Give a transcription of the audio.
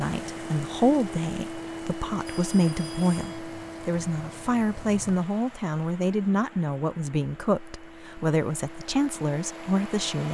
night, and the whole day the pot was made to boil. There was not a fireplace in the whole town where they did not know what was being cooked, whether it was at the chancellor's or at the shoemaker's.